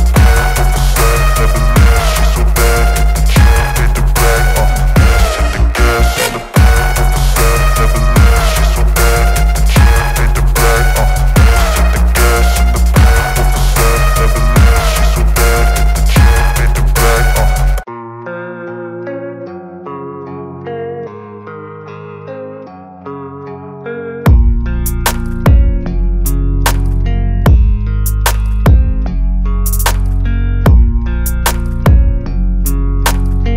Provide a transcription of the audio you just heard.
(no speech)